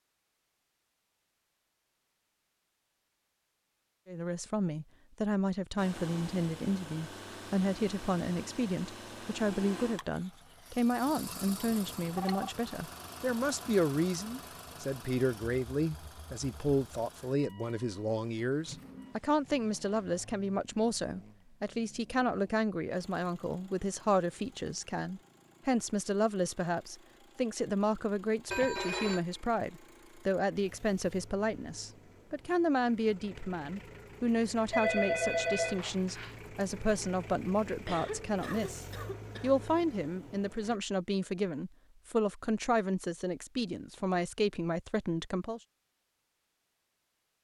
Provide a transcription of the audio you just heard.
The rest from me, that I might have time for the intended interview, and had hit upon an expedient, which I believe would have done, came my aunt and furnished me with a much better. There must be a reason, said Peter gravely, as he pulled thoughtfully at one of his long ears. I can't think Mr. Lovelace can be much more so. At least he cannot look angry as my uncle, with his harder features, can. Hence Mr. Lovelace, perhaps, thinks it the mark of a great spirit to humour his pride, though at the expense of his politeness. But can the man be a deep man, who knows not how to make such distinctions as a person of but moderate parts cannot miss? You will find him, in the presumption of being forgiven, full of contrivances and expedients for my escaping my threatened compulsion.